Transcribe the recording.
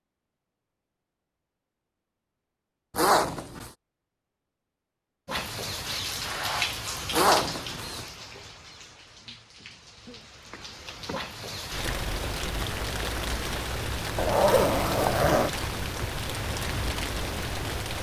(no speech)